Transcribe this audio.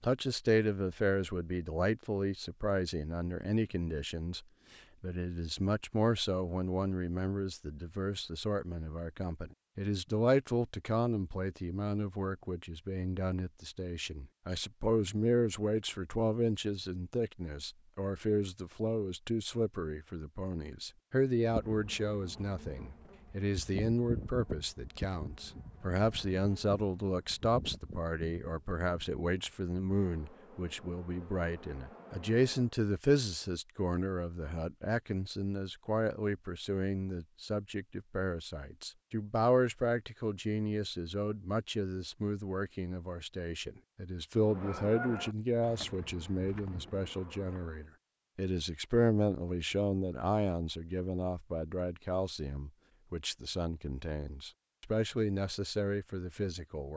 Such a state of affairs would be delightfully surprising under any conditions, but it is much more so when one remembers the diverse assortment of our company. It is delightful to contemplate the amount of work which is being done at the station. I suppose Meares waits for 12 inches in thickness, or fears the flow is too slippery for the ponies. Here the outward show is nothing. It is the inward purpose that counts. Perhaps the unsettled look stops the party, or perhaps it waits for the moon, which will be bright in it. Adjacent to the physicist corner of the hut, Atkinson is quietly pursuing the subject of parasites. To Bauer's practical genius is owed much of the smooth working of our station. It is filled with hydrogen gas, which is made in a special generator. It is experimentally shown that ions are given off by dried calcium, which the sun contains, especially necessary for the physical work.